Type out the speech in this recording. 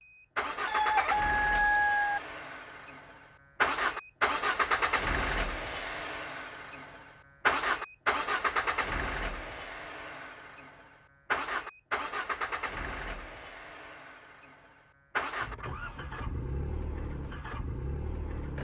(no speech)